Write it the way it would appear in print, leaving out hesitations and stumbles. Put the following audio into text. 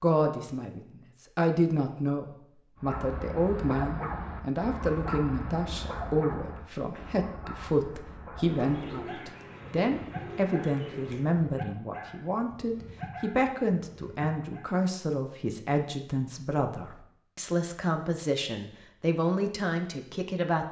God is my witness, I did not know, muttered the old man, and after looking Natasha over from head to foot, he went out. Then, evidently remembering what he wanted, he beckoned to Andrew Karsalov, his adjutant's brother. Useless composition. They've only time to kick it about